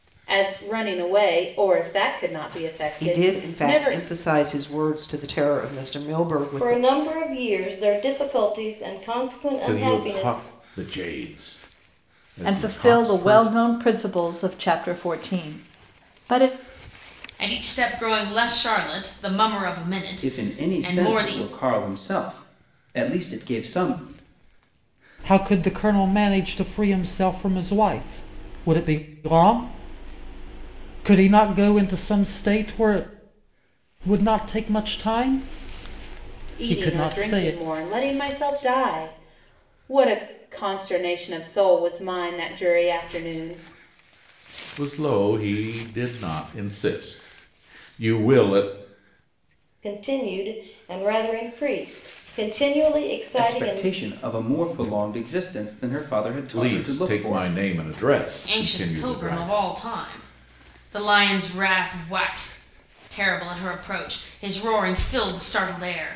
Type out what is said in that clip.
as running away, or if that could not be effected. He did, in fact, emphasize his words to the terror of Mr. Milberg. For a number of years, their difficulties and consequent unhappiness. Hawk the jades. And fulfill the well-known principles of Chapter 14. But if... And each step growing less Charlotte, the mummer of a minute. If in any sense it were Carl himself, at least it gave some... How could the Colonel manage to free himself from his wife? Would it be wrong? Could he not go into some state where it would not take much time? Eating or drinking more and letting myself die. What a consternation of soul was mine that dreary afternoon. Was low, he did not insist. You will it. Continued and rather increased, continually exciting expectation of a more prolonged existence than her father had told her to look for. Please take my name and address. Anxious pilgrim of all time. The lion's wrath waxed terrible at her approach. His roaring filled the startled air.